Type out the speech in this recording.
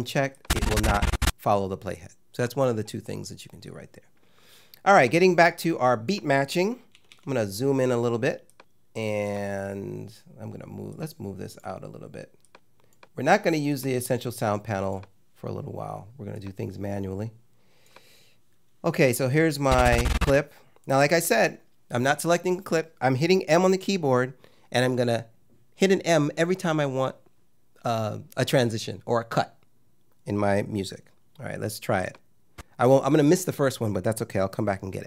checked, it will not follow the playhead. So that's one of the two things that you can do right there. All right, getting back to our beat matching, I'm going to zoom in a little bit, and I'm going to let's move this out a little bit. We're not going to use the Essential Sound panel for a little while. We're going to do things manually. Okay, so here's my clip. Now, like I said, I'm not selecting the clip. I'm hitting M on the keyboard, and I'm going to hit an M every time I want a transition or a cut in my music. All right, let's try it. I'm going to miss the first one, but that's okay. I'll come back and get it.